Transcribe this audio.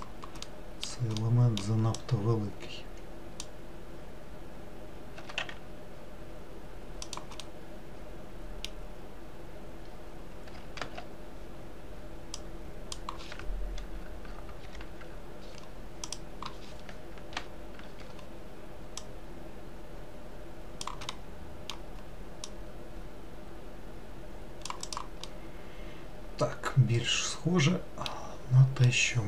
Цей елемент занадто великий. Так, більш схоже на те, що